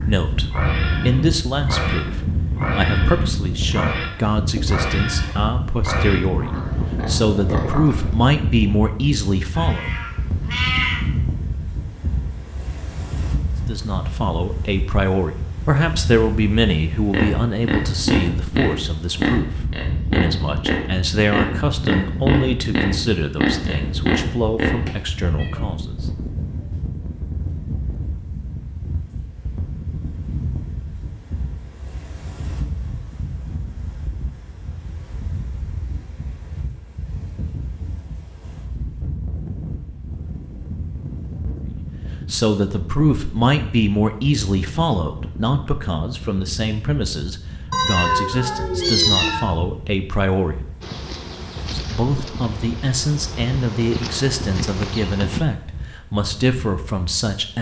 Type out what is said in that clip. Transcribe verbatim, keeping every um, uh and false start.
Note: in this last proof, I have purposely shown God's existence a posteriori, so that the proof might be more easily followed. It does not follow a priori. Perhaps there will be many who will be unable to see the force of this proof, inasmuch as they are accustomed only to consider those things which flow from external causes. So that the proof might be more easily followed, not because from the same premises God's existence does not follow a priori, both of the essence and of the existence of a given effect must differ from such